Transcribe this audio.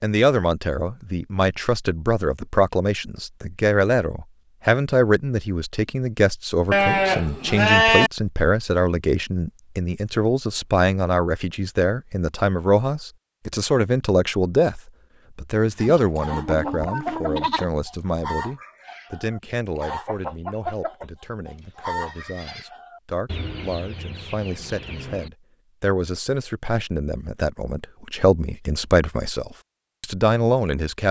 And the other Montero, the my trusted brother of the proclamations, the guerrillero. Haven't I written that he was taking the guests' overcoats and changing plates in Paris at our legation in the intervals of spying on our refugees there in the time of Rojas? It's a sort of intellectual death. But there is the other one in the background for a journalist of my ability. The dim candlelight afforded me no help in determining the color of his eyes. Dark, large, and finely set in his head. There was a sinister passion in them at that moment which held me in spite of myself. To dine alone in his cabin